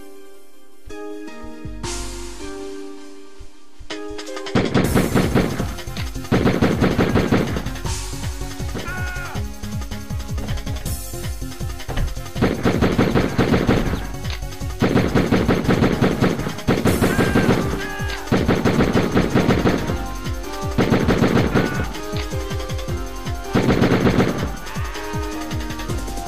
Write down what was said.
(no speech)